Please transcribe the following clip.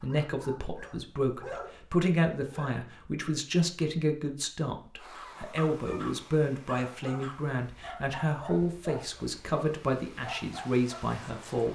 The neck of the pot was broken, putting out the fire, which was just getting a good start. Her elbow was burned by a flaming brand, and her whole face was covered by the ashes raised by her fall.